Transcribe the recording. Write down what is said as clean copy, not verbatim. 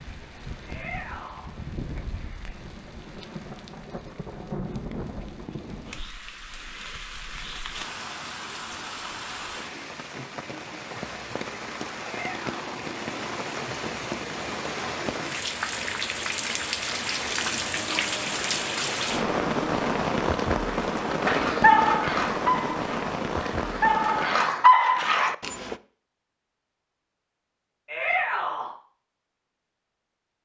(no speech)